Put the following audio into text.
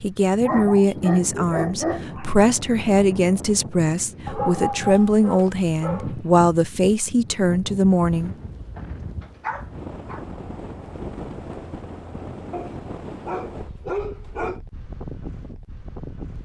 He gathered Maria in his arms, pressed her head against his breast with a trembling old hand, while the face he turned to the morning.